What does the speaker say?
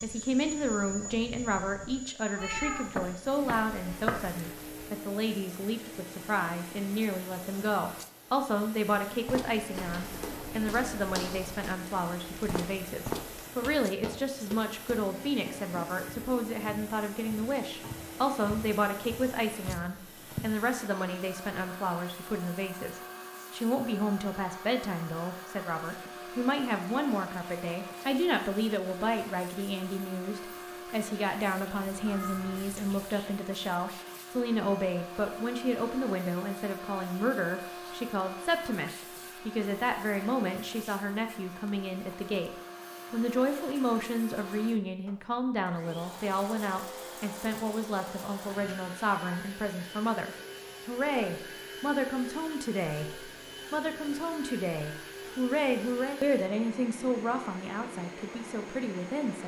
As he came into the room, Jane and Robert each uttered a shriek of joy so loud and so sudden that the ladies leaped with surprise and nearly let them go. Also, they bought a cake with icing on, and the rest of the money they spent on flowers to put in the vases. But really, it's just as much good old Phoenix, said Robert. Suppose it hadn't thought of getting the wish. Also, they bought a cake with icing on, and the rest of the money they spent on flowers to put in the vases. She won't be home till past bedtime, though, said Robert. We might have one more carpet day. I do not believe it will bite, Raggedy Andy mused, as he got down upon his hands and knees and looked up into the shelf. Selina obeyed, but when she had opened the window, instead of calling murder, she called Septimus, because at that very moment she saw her nephew coming in at the gate. When the joyful emotions of reunion had calmed down a little, they all went out and spent what was left of Uncle Reginald's sovereign in presents for Mother. Hooray! Mother comes home today! Mother comes home today! Hooray, hooray! Clear that anything so rough on the outside could be so pretty within, said